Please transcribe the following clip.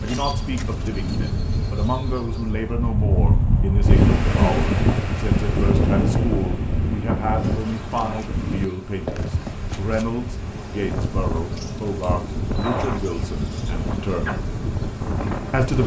I do not speak of living men, but among those who labor no more in this age of power, since at first had school, we have had only 5 real painters: Reynolds, Gainsborough, Hogarth, Richard Wilson, and Turner. As to the